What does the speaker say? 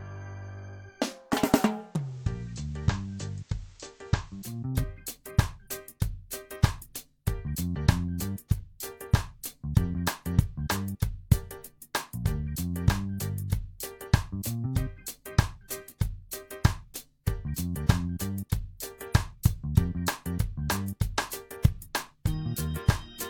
(no speech)